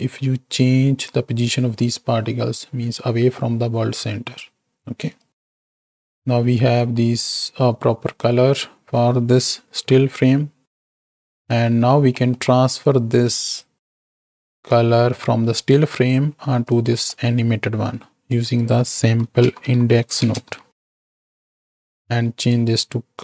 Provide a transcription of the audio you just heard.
if you change the position of these particles, means away from the world center. Okay, now we have these proper color for this still frame, and now we can transfer this color from the still frame onto this animated one using the sample index node and change this to